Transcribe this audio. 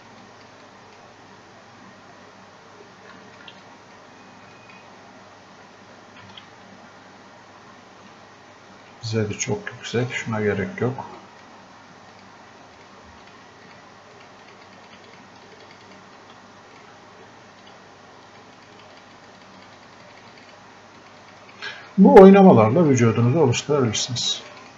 Z'de çok yüksek. Şuna gerek yok. Bu oynamalarla vücudunuzu oluşturabilirsiniz.